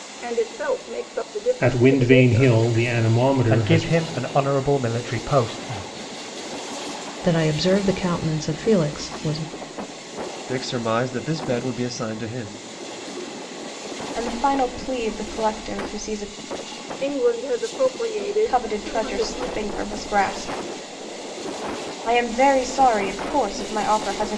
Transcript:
and itself makes up the difference. At Windvane Hill, the anemometer... And give him an honourable military post. That I observed the countenance of Felix was... Dick surmised that this bed would be assigned to him. And the final plea of the collector who sees England has appropriated coveted treasure slipping from his grasp. I am very sorry, of course, if my offer hasn't